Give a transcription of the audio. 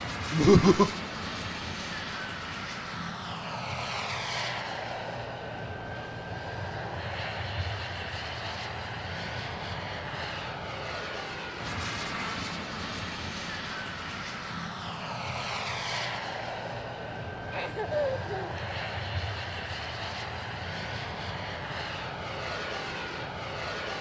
(no speech)